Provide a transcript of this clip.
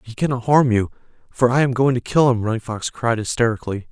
He cannot harm you, for I am going to kill him," Running Fox cried hysterically.